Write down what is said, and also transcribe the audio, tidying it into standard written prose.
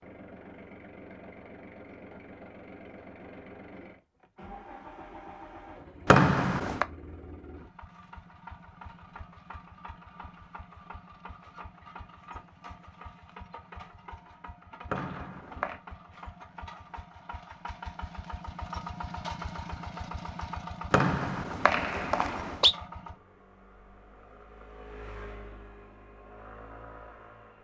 (no speech)